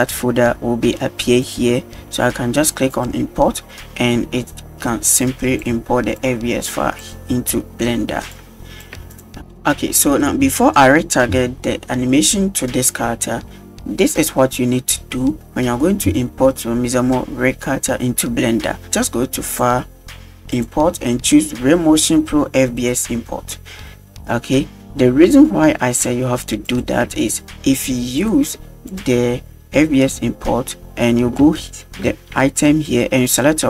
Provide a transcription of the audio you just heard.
that folder will be appear here. So I can just click on import and it can simply import the FBX file into Blender. Okay, so now before I retarget the animation to this character, this is what you need to do when you're going to import your Mizamo Ray character into Blender. Just go to File, Import, and choose Ray Motion Pro FBX Import. Okay, the reason why I say you have to do that is if you use the FBX import and you go the item here and you select